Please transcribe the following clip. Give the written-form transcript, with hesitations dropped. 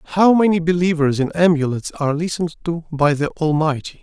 How many believers in amulets are listened to by the Almighty?